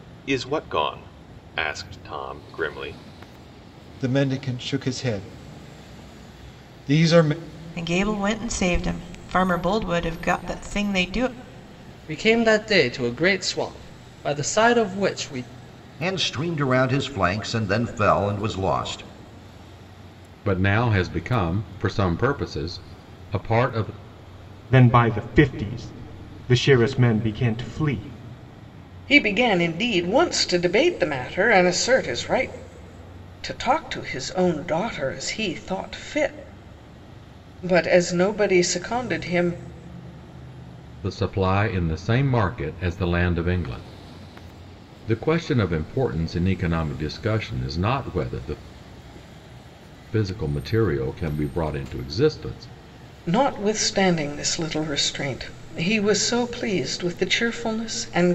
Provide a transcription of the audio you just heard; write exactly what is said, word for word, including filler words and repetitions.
"Is what gone?" asked Tom, grimly. The mendicant shook his head. "These are..." And Gable went and saved him. Farmer Boldwood have got that thing they do. We came that day to a great swamp, by the side of which we... and streamed around his flanks and then fell and was lost. But now has become, for some purposes, a part of... Then by the fifties, the sheriff's men began to flee. He began indeed once to debate the matter and assert his right to talk to his own daughter as he thought fit. But as nobody seconded him... The supply in the same market as the land of England. The question of importance in economic discussion is not whether the physical material can be brought into existence. Notwithstanding this little restraint, he was so pleased with the cheerfulness and